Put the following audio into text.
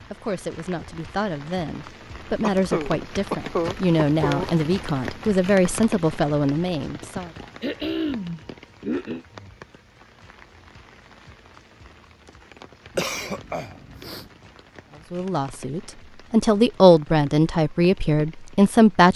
Of course, it was not to be thought of then. But matters are quite different, you know now, and the Vicomte, who was a very sensible fellow in the main, saw that. A lawsuit until the old Brandon type reappeared in some batch